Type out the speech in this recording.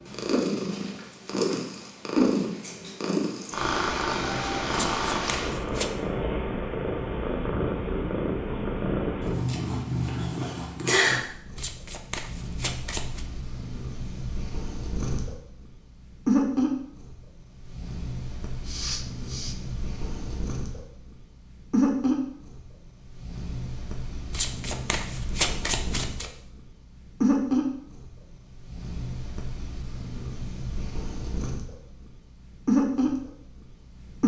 (no speech)